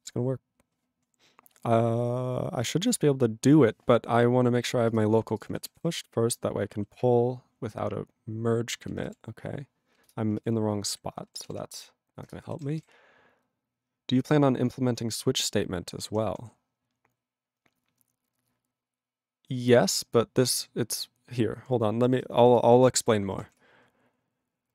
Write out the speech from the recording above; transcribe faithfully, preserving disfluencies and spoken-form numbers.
It's gonna work. Uh, I should just be able to do it, but I want to make sure I have my local commits pushed first. That way I can pull without a merge commit. Okay. I'm in the wrong spot, so that's not going to help me. Do you plan on implementing switch statement as well? Yes, but this, it's here. Hold on. Let me, I'll, I'll explain more.